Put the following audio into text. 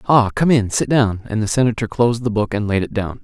"Ah, come in, sit down," and the senator closed the book and laid it down.